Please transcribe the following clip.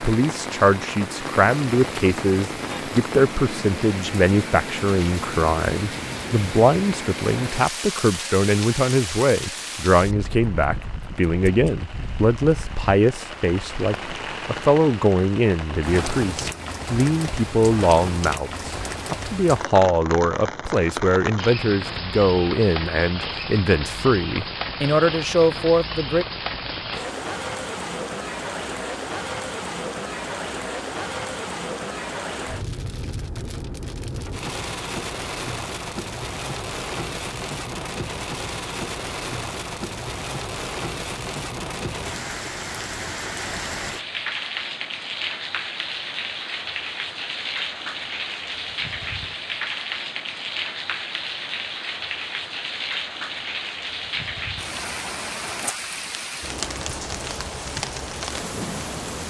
Police charge sheets crammed with cases get their percentage manufacturing crime. The blind stripling tapped the curbstone and went on his way, drawing his cane back, feeling again. Bloodless, pious face like a fellow going in to be a priest. Lean people, long mouths. Ought to be a hall or a place where inventors go in and invent free. In order to show forth the great...